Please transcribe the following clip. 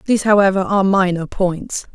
These, however, are minor points.